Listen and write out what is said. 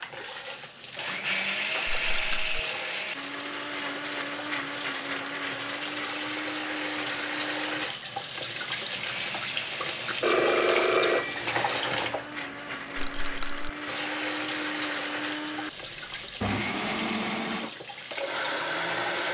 (no speech)